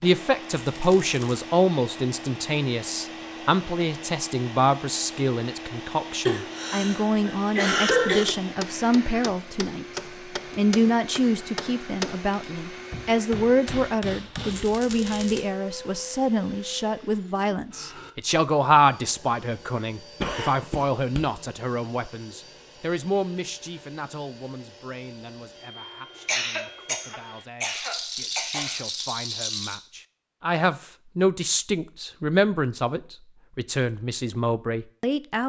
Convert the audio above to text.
The effect of the potion was almost instantaneous, amply attesting Barbara's skill in its concoction. I am going on an expedition of some peril tonight, and do not choose to keep them about me. As the words were uttered, the door behind the heiress was suddenly shut with violence. It shall go hard despite her cunning, if I foil her not at her own weapons. There is more mischief in that old woman's brain than was ever hatched within the crocodile's egg, yet she shall find her match. I have no distinct remembrance of it, returned Mrs. Mowbray. Late hour